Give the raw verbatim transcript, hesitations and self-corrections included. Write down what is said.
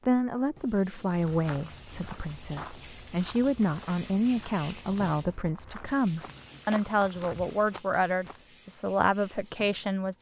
"Then let the bird fly away," said the Princess, and she would not on any account allow the Prince to come. Unintelligible what words were uttered. The syllabification was